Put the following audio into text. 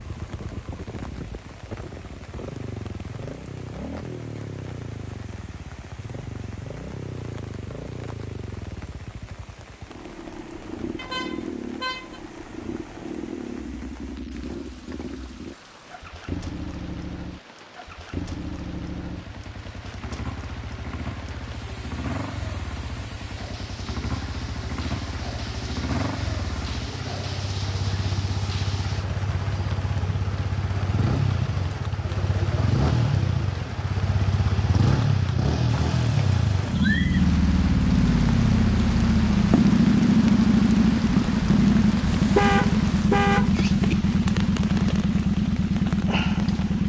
(no speech)